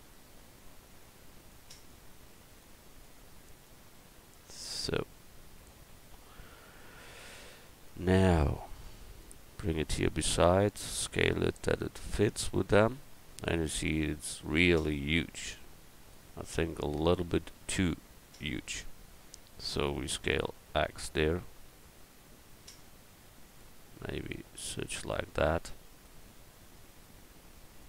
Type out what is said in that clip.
So now bring it here beside, scale it that it fits with them, and you see it's really huge. I think a little bit too huge. So we scale X there. Maybe such like that.